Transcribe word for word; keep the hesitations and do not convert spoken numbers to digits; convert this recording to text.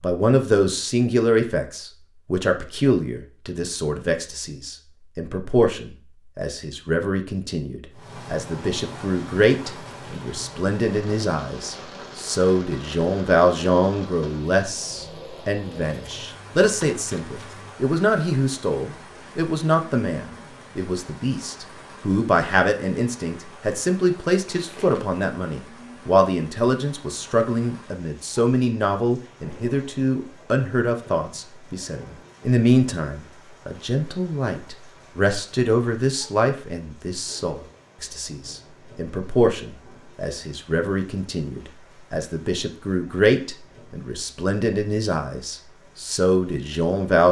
by one of those singular effects which are peculiar to this sort of ecstasies, in proportion as his reverie continued. As the bishop grew great and resplendent in his eyes, so did Jean Valjean grow less and vanish. Let us say it simply. It was not he who stole. It was not the man. It was the beast, who, by habit and instinct, had simply placed his foot upon that money, while the intelligence was struggling amid so many novel and hitherto unheard-of thoughts besetting it. In the meantime, a gentle light rested over this life and this soul, ecstasies, in proportion as his reverie continued. As the bishop grew great and resplendent in his eyes, so did Jean Valjean